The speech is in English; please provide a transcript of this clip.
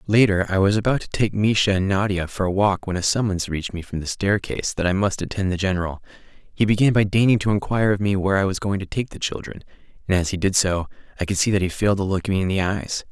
Later, I was about to take Misha and Nadia for a walk when a summons reached me from the staircase that I must attend the general. He began by deigning to inquire of me where I was going to take the children, and as he did so, I could see that he failed to look me in the eyes.